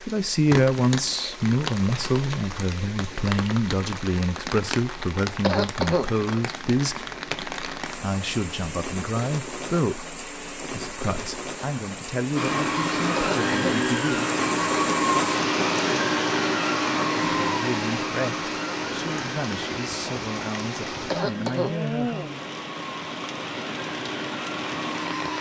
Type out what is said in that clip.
Did I see her once move a muscle of her very plain, doggedly inexpressive, provoking-looking pose, viz. I should jump up and cry, both. The surprise. I'm going to tell you that I keep some apologies in for you. The woman fret. She vanishes several hours at a time, and I hear her heart.